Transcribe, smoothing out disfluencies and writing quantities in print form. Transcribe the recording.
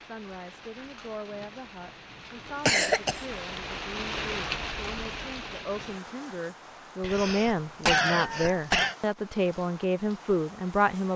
Sunrise stood in the doorway of the hut and solemnly disappeared under the green trees. But when they came to the oaken timber, the little man was not there. He sat at the table and gave him food and brought him a